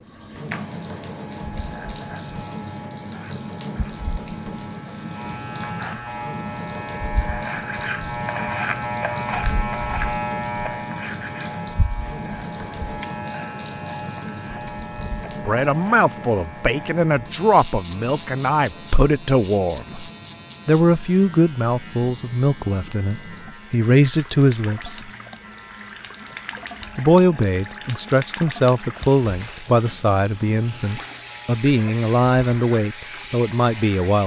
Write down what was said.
Bred a mouthful of bacon and a drop of milk, and I put it to warm. There were a few good mouthfuls of milk left in it. He raised it to his lips. The boy obeyed, and stretched himself at full length by the side of the infant, a being alive and awake, though it might be a while